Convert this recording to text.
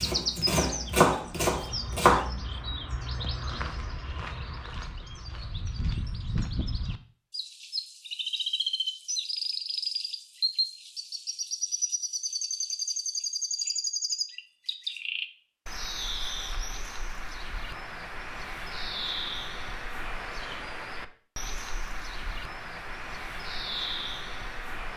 (no speech)